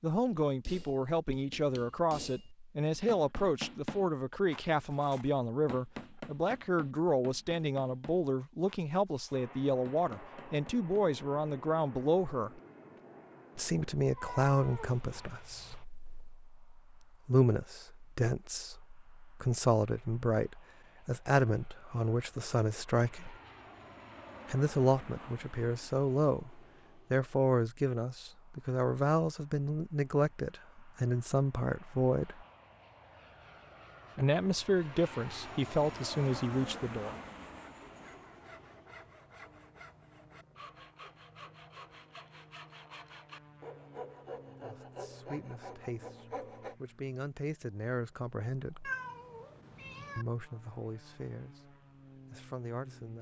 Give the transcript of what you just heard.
The home-going people were helping each other across it, and as Hale approached the ford of a creek half a mile beyond the river, a black-haired girl was standing on a boulder looking helplessly at the yellow water, and 2 boys were on the ground below her. It seemed to me a cloud encompassed us. Luminous, dense, consolidated and bright, as adamant on which the sun is striking. And this allotment, which appears so low, therefore is given us because our vows have been neglected and in some part void. An atmospheric difference he felt as soon as he reached the door. Sweetness tastes, which being untasted ne'er is comprehended. The motion of the holy spheres, as from the artisan